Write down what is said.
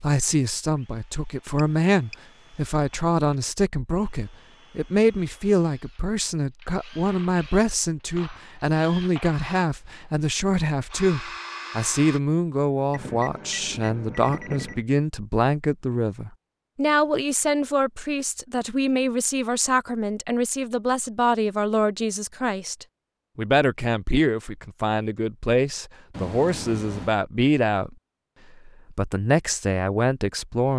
I see a stump, I took it for a man. If I trod on a stick and broke it, it made me feel like a person had cut one of my breaths in two, and I only got half, and the short half too. I see the moon go off watch, and the darkness begin to blanket the river. Now will you send for a priest, that we may receive our sacrament and receive the blessed body of our Lord Jesus Christ? We better camp here if we can find a good place. The horses is about beat out. But the next day I went exploring.